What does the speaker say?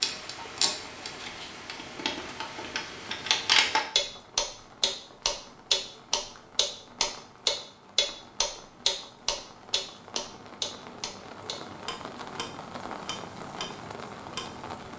(no speech)